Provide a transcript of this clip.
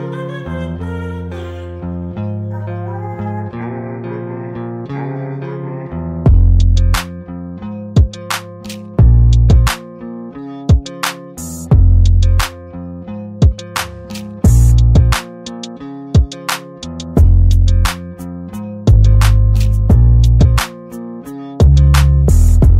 (no speech)